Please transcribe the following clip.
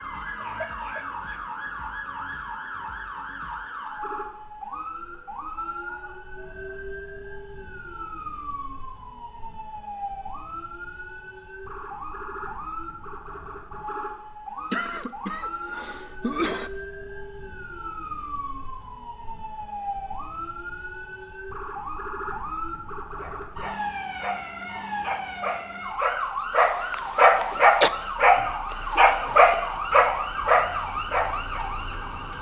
(no speech)